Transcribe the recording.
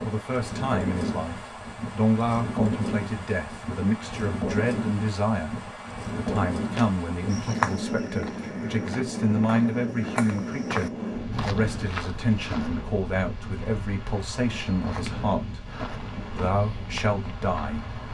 For the first time in his life, Danglars contemplated death with a mixture of dread and desire. The time would come when the implacable spectre, which exists in the mind of every human creature, arrested his attention and called out with every pulsation of his heart, "Thou shalt die."